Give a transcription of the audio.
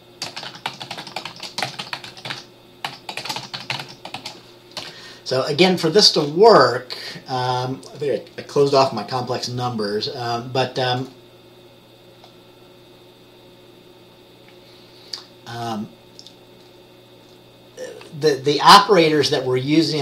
So again, for this to work, I think I closed off my complex numbers, but the operators that we're using